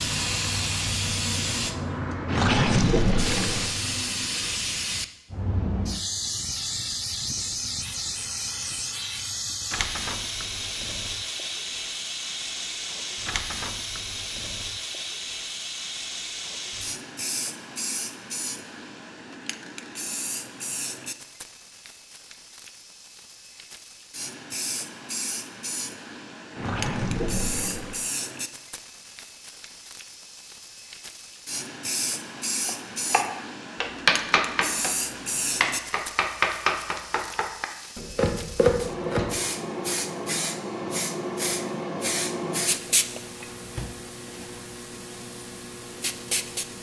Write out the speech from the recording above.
(no speech)